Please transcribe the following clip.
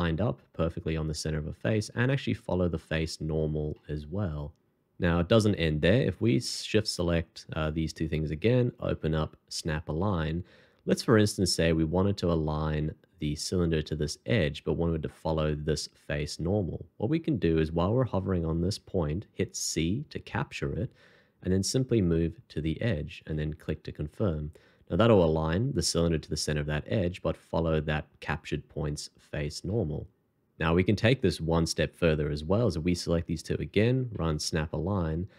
lined up perfectly on the center of a face and actually follow the face normal as well. Now, it doesn't end there. If we shift select these two things again, open up Snap Align, let's for instance say we wanted to align the cylinder to this edge, but wanted to follow this face normal. What we can do is while we're hovering on this point, hit C to capture it, and then simply move to the edge and then click to confirm. Now that'll align the cylinder to the center of that edge, but follow that captured point's face normal. Now we can take this one step further as well. As we select these two again, run Snap Align,